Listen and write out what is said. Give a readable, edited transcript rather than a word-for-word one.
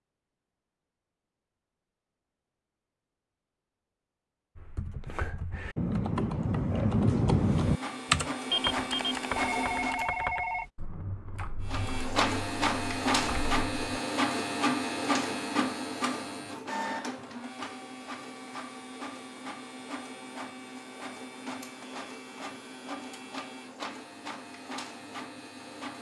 (no speech)